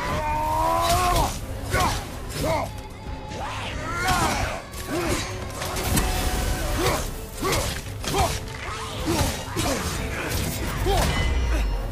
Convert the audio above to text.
(no speech)